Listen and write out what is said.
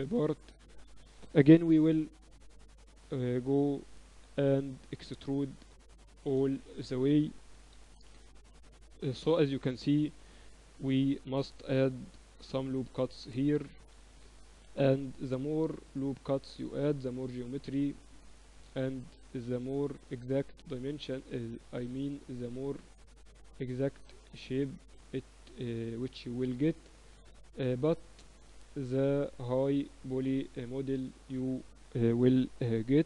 part. Again we will go and extrude all the way. So as you can see, we must add some loop cuts here, and the more loop cuts you add, the more geometry and the more exact dimension, the more exact shape which you will get, but the high poly model you will get.